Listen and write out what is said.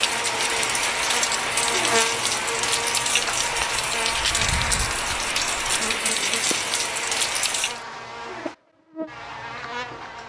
(no speech)